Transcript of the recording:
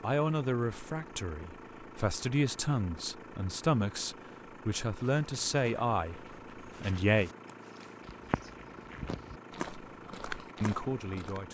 I honour the refractory, fastidious tongues and stomachs which hath learned to say Aye and Yea. Cordially do I